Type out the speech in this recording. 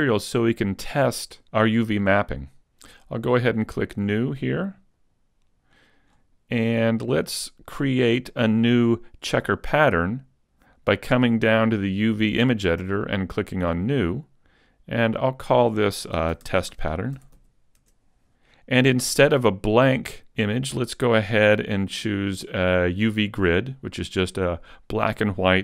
so we can test our UV mapping. I'll go ahead and click New here. And let's create a new checker pattern by coming down to the UV image editor and clicking on New. And I'll call this test pattern. And instead of a blank image, let's go ahead and choose a UV grid, which is just a black and white